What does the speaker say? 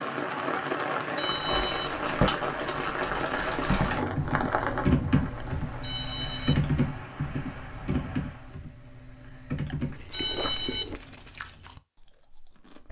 (no speech)